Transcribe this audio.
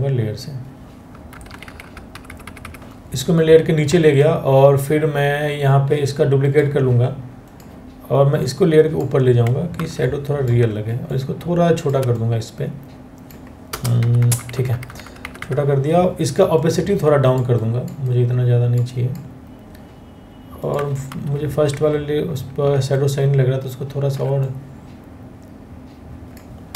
Layer से। इसको मैं लेयर के नीचे ले गया और फिर मैं यहाँ पे इसका डुप्लीकेट कर लूँगा और मैं इसको लेयर के ऊपर ले जाऊँगा कि शैडो थोड़ा रियल लगे और इसको थोड़ा छोटा कर दूँगा इस पर। ठीक है, छोटा कर दिया। इसका ऑपेसिटी थोड़ा डाउन कर दूँगा, मुझे इतना ज़्यादा नहीं चाहिए। और मुझे फर्स्ट वाले उस पर शैडो सही नहीं लग रहा तो उसको थोड़ा सा और